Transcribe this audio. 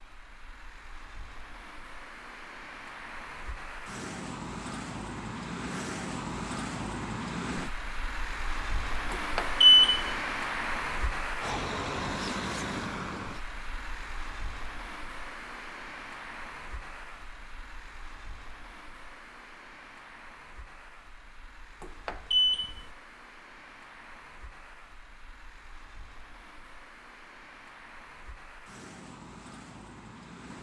(no speech)